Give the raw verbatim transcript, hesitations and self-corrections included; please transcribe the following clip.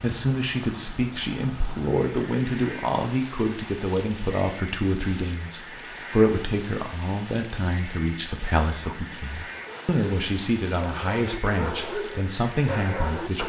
As soon as she could speak she implored the Wind to do all he could to get the wedding put off for two or three days, for it would take her all that time to reach the palace of the king. No sooner was she seated on her highest branch than something happened which